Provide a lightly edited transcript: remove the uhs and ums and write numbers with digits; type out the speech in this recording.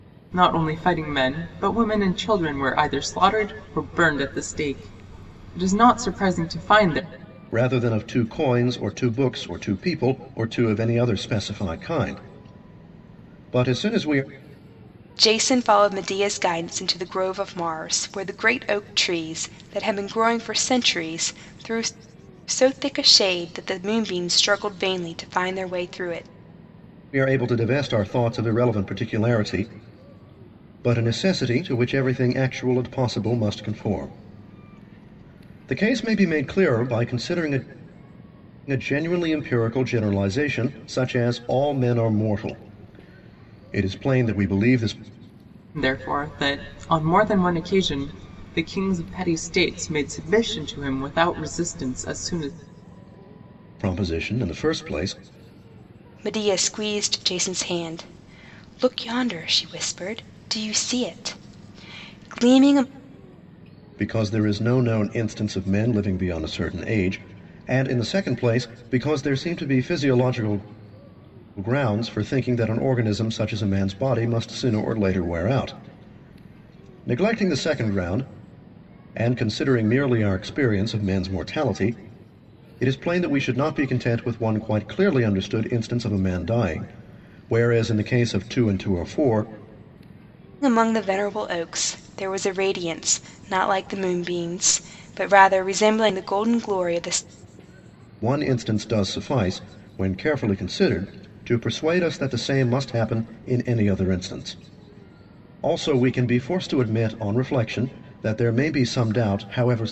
Not only fighting men, but women and children were either slaughtered or burned at the stake. It is not surprising to find that, rather than of 2 coins, or 2 books, or 2 people, or 2 of any other specified kind. But as soon as Jason followed Medea's guidance into the grove of Mars, where the great oak trees, that had been growing for centuries, threw so thick a shade that the moonbeams struggled vainly to find their way through it. We are able to divest our thoughts of irrelevant particularity, but a necessity to which everything actual and possible must conform. The case may be made clearer by considering a genuinely empirical generalization, such as all men are mortal. It is plain that we believe this, therefore, that on more than one occasion the kings of petty states made submission to him without resistance as soon as proposition in the first place. Medea squeezed Jason's hand. "Look yonder," she whispered. "Do you see it? Gleaming because there is no known instance of men living beyond a certain age, and in the second place, because there seem to be physiological grounds for thinking that an organism such as a man's body must sooner or later wear out. Neglecting the second ground, and considering merely our experience of men's mortality, it is plain that we should not be content with one quite clearly understood instance of a man dying, whereas in the case of 2 and 2 are 4, among the venerable oaks there was a radiance, not like the moonbeams, but rather resembling the golden glory of the one instance does suffice, when carefully considered, to persuade us that the same must happen in any other instance. Also, we can be forced to admit, on reflection, that there may be some doubt, however